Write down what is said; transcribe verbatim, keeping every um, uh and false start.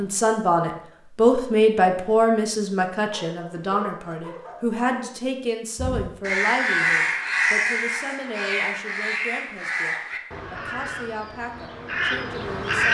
and sunbonnet, both made by poor Missus McCutcheon of the Donner Party, who had to take in sewing for a livelihood, but to the seminary I should wear grandpa's gift, a costly alpaca, changing in the